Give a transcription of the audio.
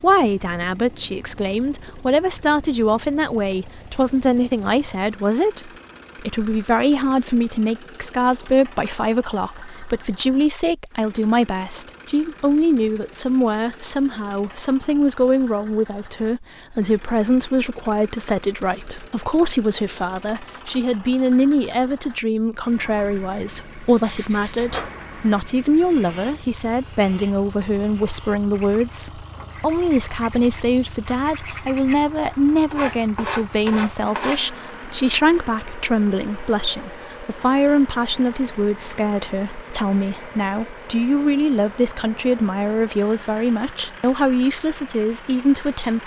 "Why, Dan Abbott," she exclaimed, "whatever started you off in that way? 'Twasn't anything I said, was it?" "It would be very hard for me to make Scarisburg by 5 o'clock, but for Julie's sake I'll do my best." Jean only knew that somewhere, somehow, something was going wrong without her, and her presence was required to set it right. Of course he was her father. She had been a ninny ever to dream contrariwise, or that it mattered. "Not even your lover?" he said, bending over her and whispering the words. "Only this cabin is saved for Dad. I will never, never again be so vain and selfish." She shrank back, trembling, blushing. The fire and passion of his words scared her. "Tell me, now, do you really love this country admirer of yours very much? Know how useless it is even to attempt